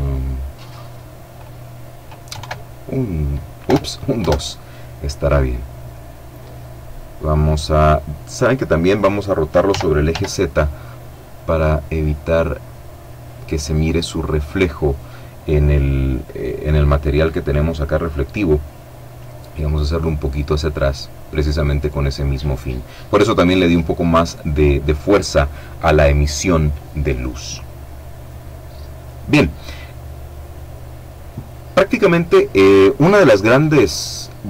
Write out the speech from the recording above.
un 2 estará bien. Saben que también vamos a rotarlo sobre el eje Z para evitar que se mire su reflejo en el material que tenemos acá reflectivo, y vamos a hacerlo un poquito hacia atrás precisamente con ese mismo fin. Por eso también le di un poco más de fuerza a la emisión de luz. Bien, prácticamente una de las grandes